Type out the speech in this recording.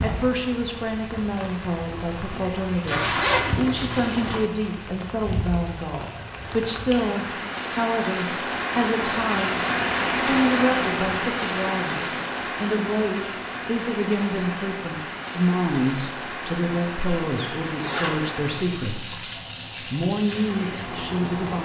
At first she was frantic and melancholy like her progenitor, then she sunk into a deep and settled melancholy, which still, however, has at times been interrupted by fits of wildness, and of late these have again been frequent. The mind to their rough pillows will disgorge their secrets. More needs she to the body.